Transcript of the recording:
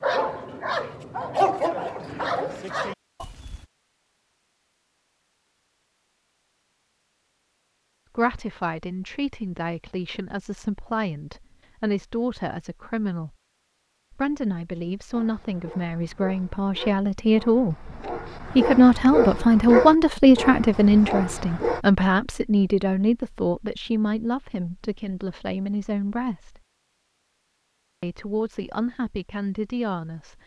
gratified in treating Diocletian as a suppliant and his daughter as a criminal. Brendan, I believe, saw nothing of Mary's growing partiality at all. He could not help but find her wonderfully attractive and interesting, and perhaps it needed only the thought that she might love him to kindle a flame in his own breast. Towards the unhappy Candidianus,